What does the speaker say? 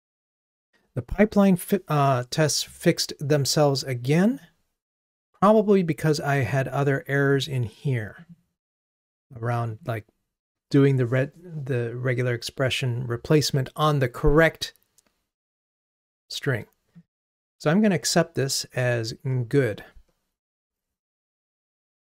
The pipeline tests fixed themselves again, probably because I had other errors in here around like doing the regular expression replacement on the correct string. So I'm going to accept this as good.